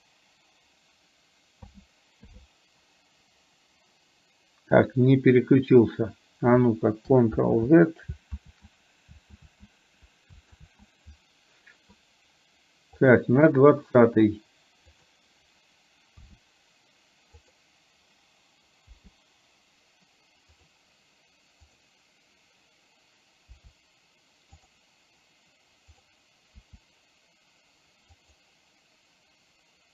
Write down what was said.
Так, не переключился. А ну-ка, Ctrl-Z. Так, на 20-й.